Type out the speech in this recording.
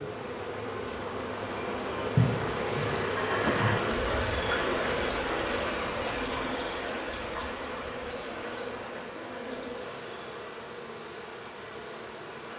(no speech)